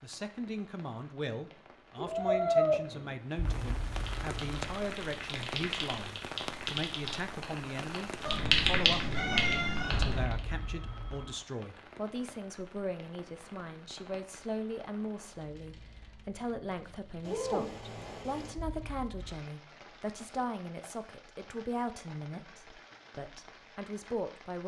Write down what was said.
The second-in-command will, after my intentions are made known to him, have the entire direction of his line to make the attack upon the enemy and follow up the line until they are captured or destroyed. While these things were brewing in Edith's mind, she rode slowly and more slowly, until at length her pony stopped. Light another candle, Jenny. That is dying in its socket. It will be out in a minute. And was bought by